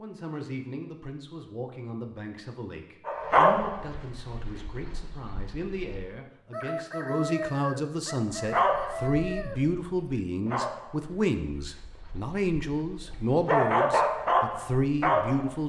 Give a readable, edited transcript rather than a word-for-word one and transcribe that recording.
One summer's evening, the prince was walking on the banks of a lake. He looked up and saw to his great surprise, in the air, against the rosy clouds of the sunset, 3 beautiful beings with wings, not angels nor birds, but 3 beautiful